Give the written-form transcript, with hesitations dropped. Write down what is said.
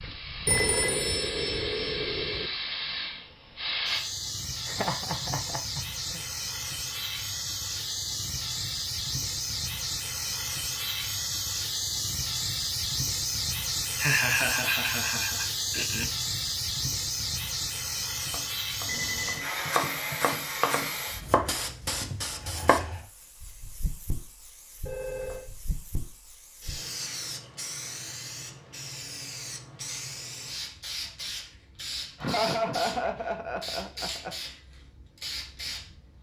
(no speech)